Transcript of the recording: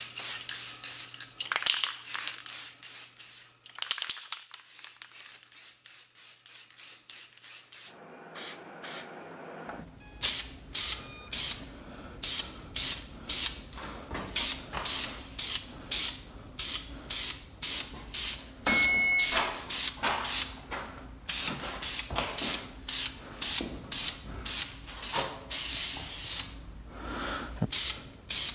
(no speech)